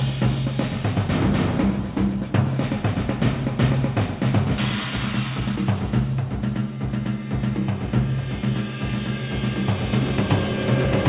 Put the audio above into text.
(no speech)